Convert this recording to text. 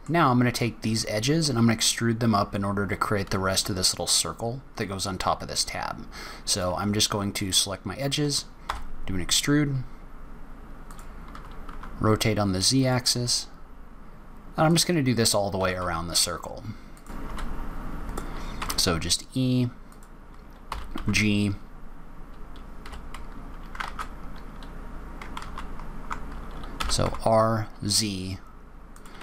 Now I'm going to take these edges and I'm going to extrude them up in order to create the rest of this little circle that goes on top of this tab. So I'm just going to select my edges, do an extrude, rotate on the Z-axis, and I'm just going to do this all the way around the circle. So just E, G, so R, Z,